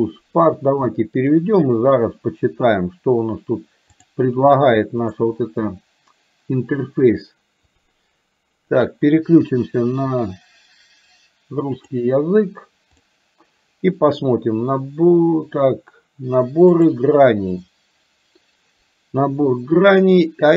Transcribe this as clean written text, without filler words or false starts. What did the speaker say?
Spart. Давайте переведем и зараз почитаем, что у нас тут предлагает наша вот эта интерфейс. Так, переключимся на русский язык и посмотрим. Наборы граней. Набор граней.